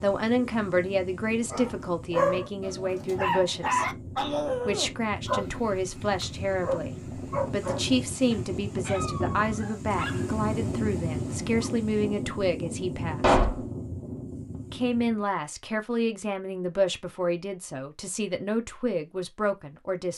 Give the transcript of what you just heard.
Though unencumbered, he had the greatest difficulty in making his way through the bushes, which scratched and tore his flesh terribly. But the chief seemed to be possessed of the eyes of a bat and glided through them, scarcely moving a twig as he passed. Came in last, carefully examining the bush before he did so, to see that no twig was broken or dislocated.